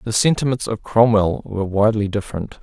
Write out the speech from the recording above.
The sentiments of Cromwell were widely different.